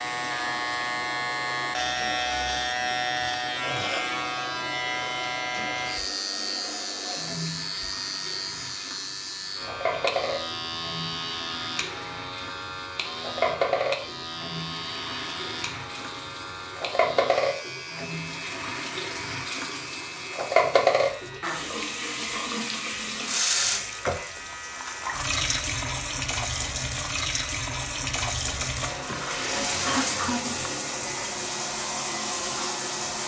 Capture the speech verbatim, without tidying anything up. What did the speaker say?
(no speech)